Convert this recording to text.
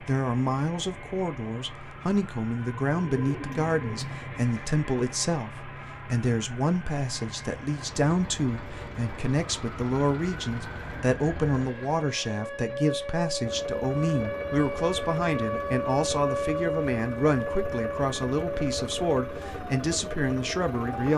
There are miles of corridors honeycombing the ground beneath the gardens and the temple itself, and there's one passage that leads down to and connects with the lower regions that open on the water shaft that gives passage to Omim. We were close behind him and all saw the figure of a man run quickly across a little piece of sward and disappear in the shrubbery beyond.